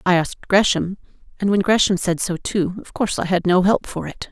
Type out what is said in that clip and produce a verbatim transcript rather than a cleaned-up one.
I asked Gresham, and when Gresham said so too, of course I had no help for it.